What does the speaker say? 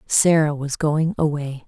Sarah was going away.